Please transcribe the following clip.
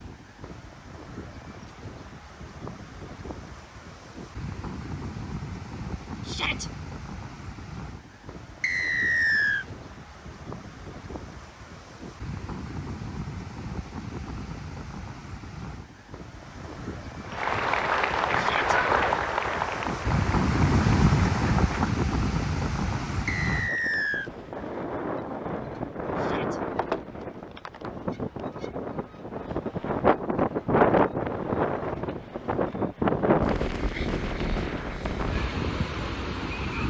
Shit!